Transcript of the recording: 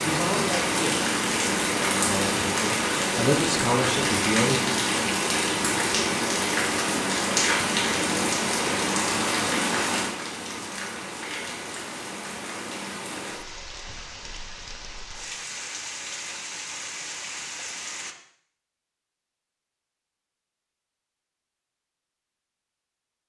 I look at scholarship is really